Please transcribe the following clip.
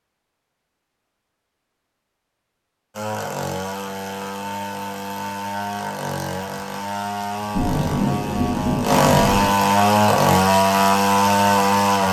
(no speech)